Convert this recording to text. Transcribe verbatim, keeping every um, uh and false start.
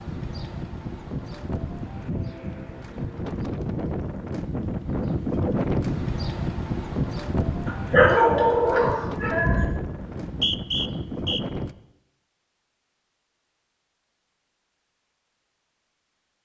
(no speech)